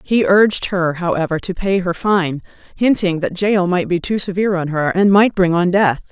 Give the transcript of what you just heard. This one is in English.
He urged her, however, to pay her fine, hinting that jail might be too severe on her and might bring on death.